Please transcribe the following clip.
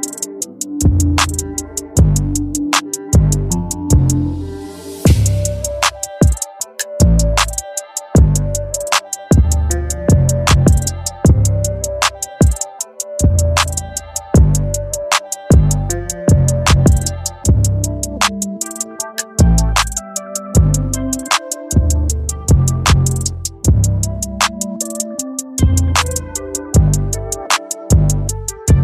(no speech)